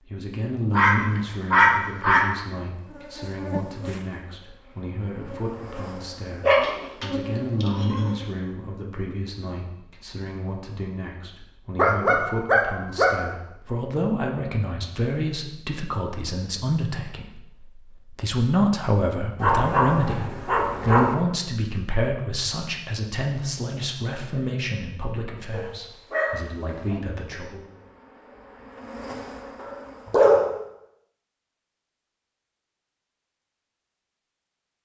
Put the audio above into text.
He was again alone in his room of the previous night, considering what to do next, when he heard a foot upon the stairs. He was again alone in his room of the previous night, considering what to do next, when he heard a foot upon the stair. For although I recognized various difficulties in this undertaking, these were not, however, without remedy, nor wants to be compared with such as attend the slightest reformation in public affairs. Is it likely that the trouble